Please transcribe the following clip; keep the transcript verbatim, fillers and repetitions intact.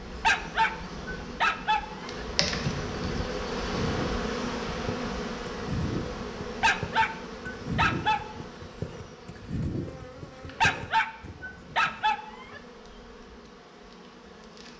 (no speech)